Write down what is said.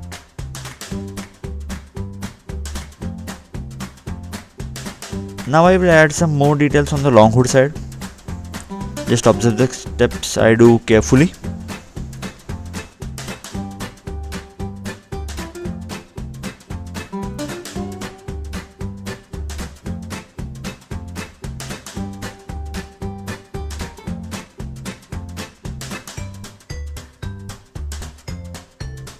Now I will add some more details on the long hood side. Just observe the steps I do carefully.